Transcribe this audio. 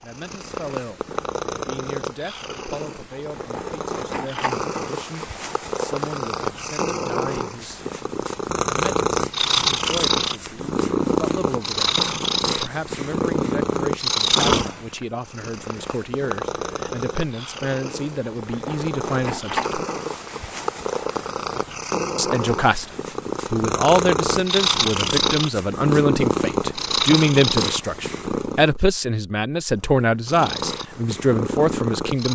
Admetus fell ill. Being near to death, Apollo prevailed on the fates to spare him the condition that someone would consent to die in his stead. Admetus, enjoyed as should be, thought little of the rest, perhaps remembering the declarations of attachment which he had often heard from his courtiers and dependents, fancied that it would be easy to find a substitute. And Jocasta, who with all their descendants were the victims of an unrelenting fate, dooming them to destruction. Oedipus in his madness had torn out his eyes, and was driven forth from his kingdom